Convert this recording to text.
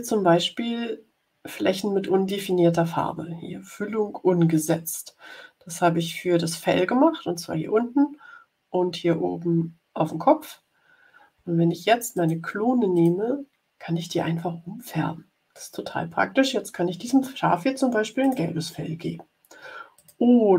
Zum Beispiel Flächen mit undefinierter Farbe. Hier Füllung ungesetzt. Das habe ich für das Fell gemacht, und zwar hier unten und hier oben auf dem Kopf. Und wenn ich jetzt meine Klone nehme, kann ich die einfach umfärben. Das ist total praktisch. Jetzt kann ich diesem Schaf hier zum Beispiel ein gelbes Fell geben.